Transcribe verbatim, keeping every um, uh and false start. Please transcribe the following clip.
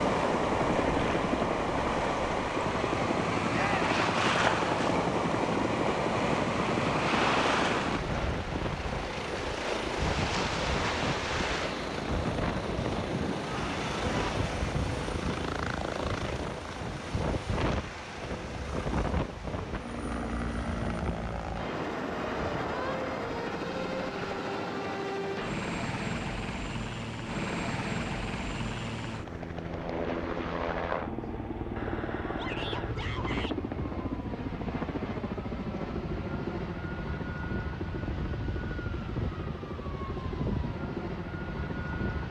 (no speech)